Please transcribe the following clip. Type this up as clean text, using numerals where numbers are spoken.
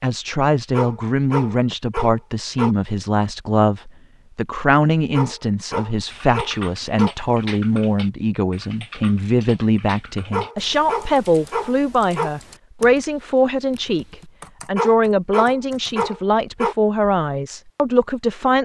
As Trysdale grimly wrenched apart the seam of his last glove, the crowning instance of his fatuous and tardily mourned egoism came vividly back to him. A sharp pebble flew by her, grazing forehead and cheek, and drawing a blinding sheet of light before her eyes. A look of defiance